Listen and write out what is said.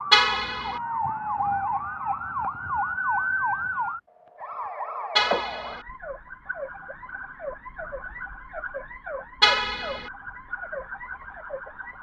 (no speech)